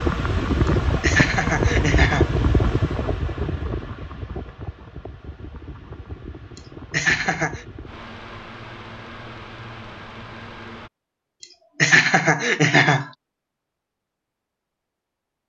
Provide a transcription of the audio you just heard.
(no speech)